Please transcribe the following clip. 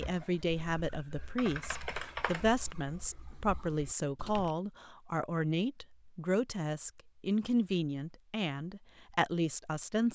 everyday habit of the priest, the vestments, properly so called, are ornate, grotesque, inconvenient, and, at least ostensibly,